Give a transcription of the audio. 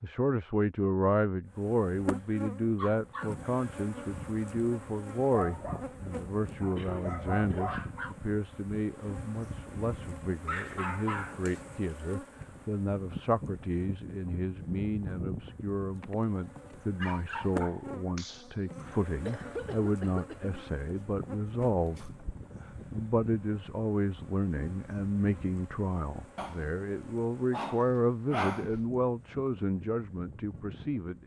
The shortest way to arrive at glory would be to do that for conscience which we do for glory. And the virtue of Alexander appears to me of much less vigor in his great theatre than that of Socrates in his mean and obscure employment. Could my soul once take footing, I would not essay, but resolve. But it is always learning and making trial. There it will require a vivid and well-chosen judgment to perceive it